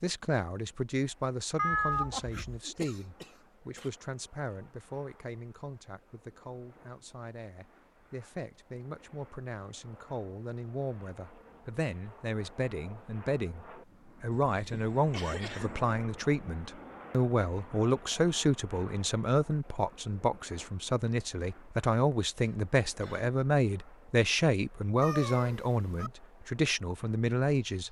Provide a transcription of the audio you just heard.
This cloud is produced by the sudden condensation of steam, which was transparent before it came in contact with the cold outside air, the effect being much more pronounced in cold than in warm weather. But then there is bedding and bedding, a right and a wrong way of applying the treatment. Well, or look so suitable in some earthen pots and boxes from southern Italy that I always think the best that were ever made, their shape and well-designed ornament traditional from the Middle Ages,